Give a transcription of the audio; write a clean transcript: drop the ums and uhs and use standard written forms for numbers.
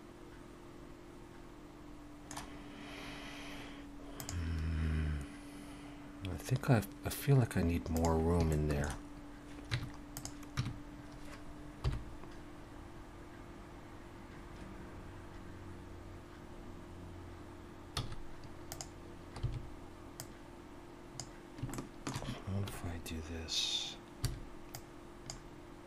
I feel like I need more room in there. So if I do this,